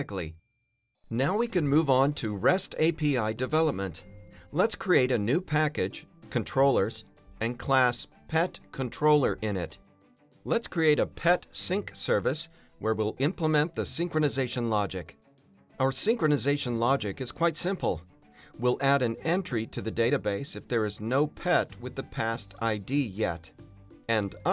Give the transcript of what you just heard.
Now we can move on to REST API development. Let's create a new package, controllers, and class PetController in it. Let's create a pet sync service where we'll implement the synchronization logic. Our synchronization logic is quite simple. We'll add an entry to the database if there is no pet with the past ID yet, and